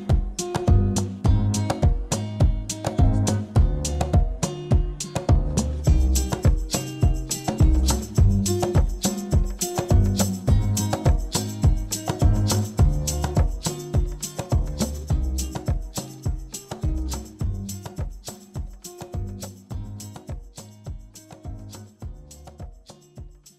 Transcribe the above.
(no speech)